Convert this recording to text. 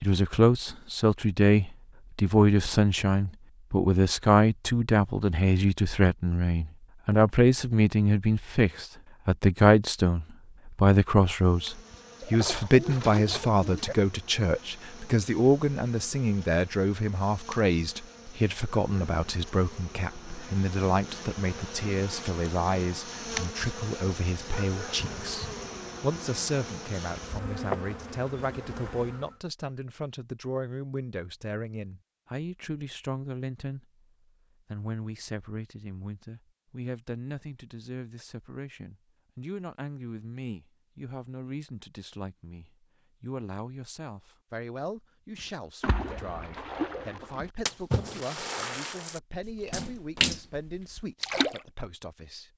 It was a close, sultry day, devoid of sunshine, but with a sky too dappled and hazy to threaten rain, and our place of meeting had been fixed at the guide stone by the crossroads. He was forbidden by his father to go to church because the organ and the singing there drove him half crazed. He had forgotten about his broken cap in the delight that made the tears fill his eyes and trickle over his pale cheeks. Once a servant came out from Miss Amory to tell the ragged little boy not to stand in front of the drawing-room window staring in. "Are you truly stronger, Linton, than when we separated in winter? We have done nothing to deserve this separation, and you are not angry with me. You have no reason to dislike me. You allow yourself." "Very well, you shall sweep the drive. Then 5 pence will come to us, and we shall have a penny every week to spend in sweetstuff at the post office."